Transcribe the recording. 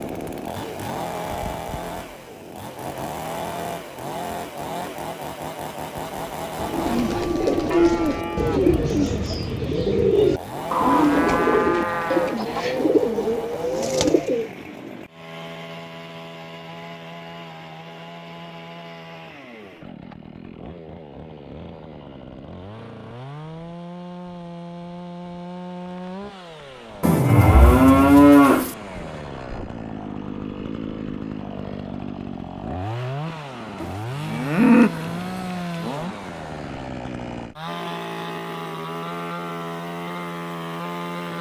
(no speech)